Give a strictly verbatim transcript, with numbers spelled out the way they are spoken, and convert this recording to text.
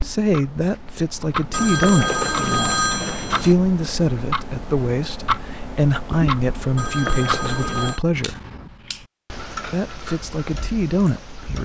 Say, that fits like a T, don't it? Feeling the set of it at the waist, and eyeing it from a few paces with real pleasure. That fits like a T, don't it?